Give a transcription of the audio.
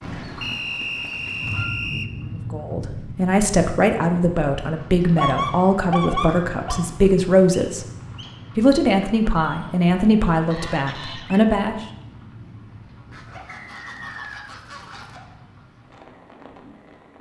Gold. And I stepped right out of the boat on a big meadow, all covered with buttercups as big as roses. He looked at Anthony Pye, and Anthony Pye looked back, unabashed.